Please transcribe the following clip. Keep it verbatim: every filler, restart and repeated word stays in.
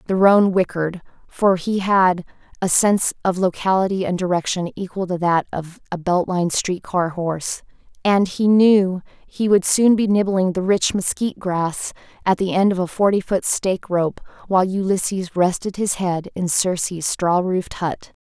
The roan whickered, for he had a sense of locality and direction equal to that of a Beltline streetcar horse, and he knew he would soon be nibbling the rich mesquite grass at the end of a forty-foot stake rope while Ulysses rested his head in Circe's straw-roofed hut.